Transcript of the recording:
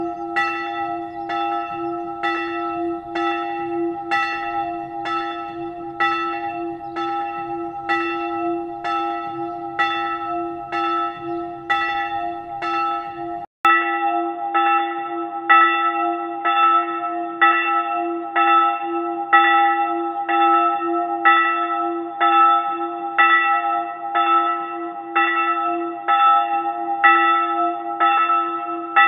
(no speech)